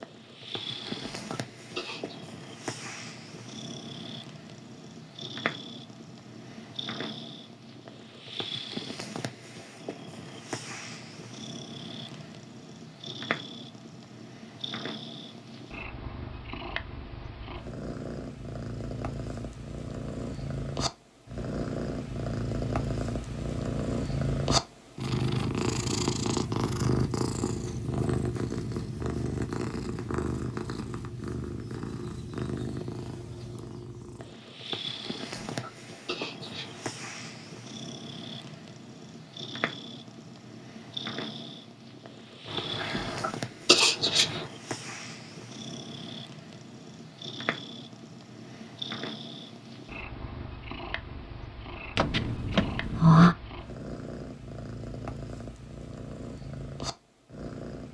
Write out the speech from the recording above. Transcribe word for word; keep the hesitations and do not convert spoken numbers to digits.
(no speech)